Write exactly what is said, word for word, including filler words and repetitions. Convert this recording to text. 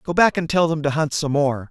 Go back and tell them to hunt some more.